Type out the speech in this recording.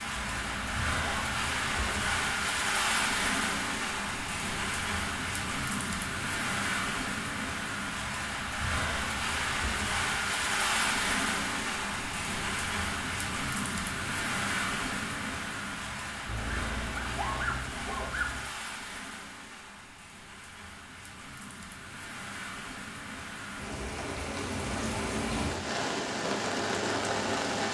(no speech)